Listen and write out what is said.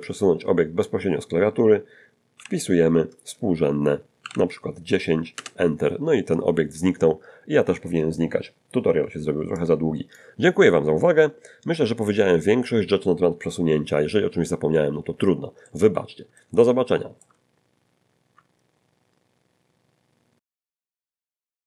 przesunąć obiekt bezpośrednio z klawiatury, wpisujemy współrzędne, na przykład 10, Enter, no i ten obiekt zniknął i ja też powinienem znikać. Tutorial się zrobił trochę za długi. Dziękuję Wam za uwagę. Myślę, że powiedziałem większość rzeczy na temat przesunięcia. Jeżeli o czymś zapomniałem, no to trudno. Wybaczcie. Do zobaczenia.